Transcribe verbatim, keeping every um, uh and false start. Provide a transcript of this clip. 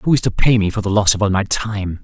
Who is to pay me for the loss of all my time?